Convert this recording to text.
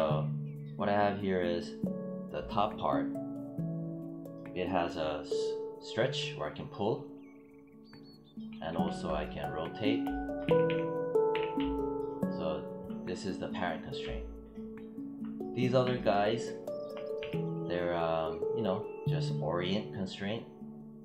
So what I have here is the top part. It has a stretch where I can pull, and also I can rotate. So this is the parent constraint. These other guys, they're just orient constraint.